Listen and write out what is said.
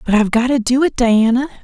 But I've got to do it, Diana.